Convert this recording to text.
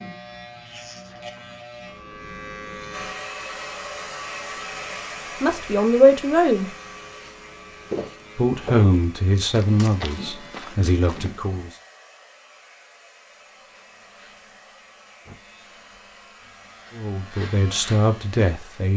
Must be on the way to Rome. Brought home to his 7 mothers, as he loved to call them. All thought they had starved to death,